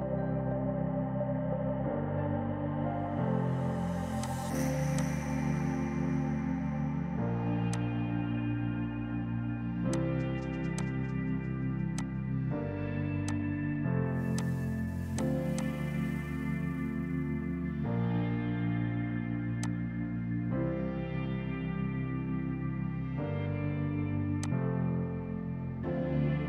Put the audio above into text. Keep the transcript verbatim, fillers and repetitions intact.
(no speech)